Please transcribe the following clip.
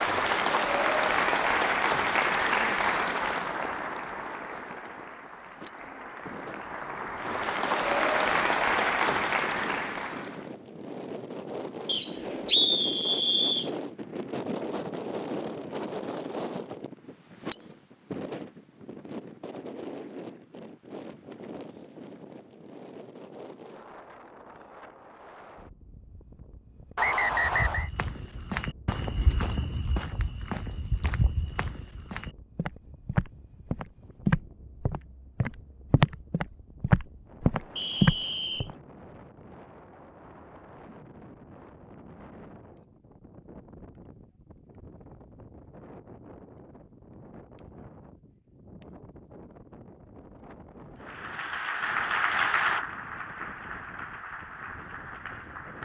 (no speech)